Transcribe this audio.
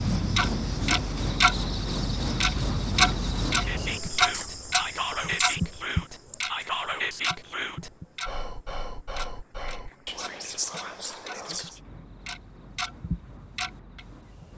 (no speech)